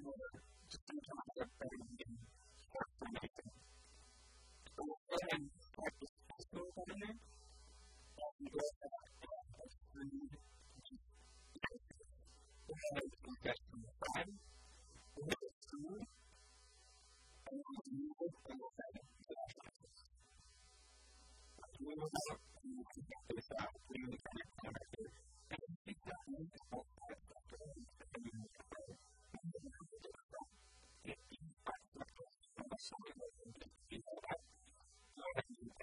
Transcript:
(no speech)